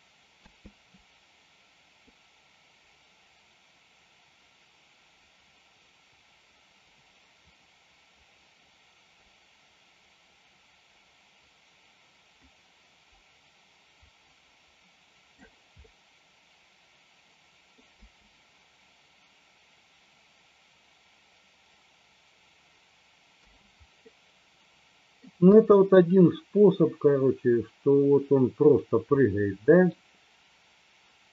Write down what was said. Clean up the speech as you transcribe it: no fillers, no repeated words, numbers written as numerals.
Ну, это вот один способ, короче, что вот он просто прыгает, да?